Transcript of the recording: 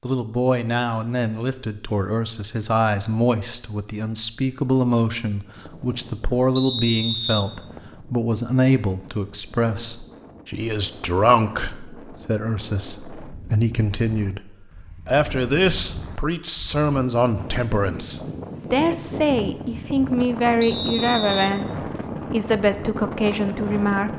The little boy now and then lifted toward Ursus his eyes moist with the unspeakable emotion which the poor little being felt, but was unable to express. "She is drunk," said Ursus, and he continued, "After this, preach sermons on temperance." "Dare say you think me very irreverent," Isabel took occasion to remark.